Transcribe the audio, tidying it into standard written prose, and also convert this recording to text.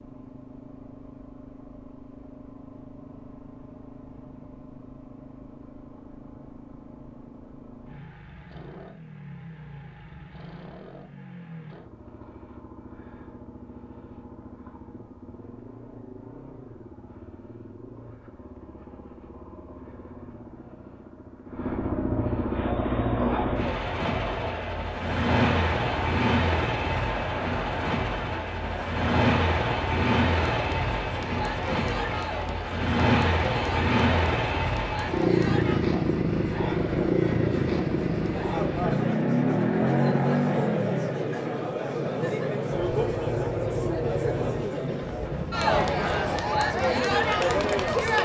(no speech)